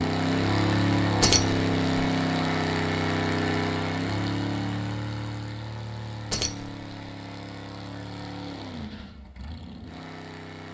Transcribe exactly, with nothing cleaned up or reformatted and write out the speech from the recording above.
(no speech)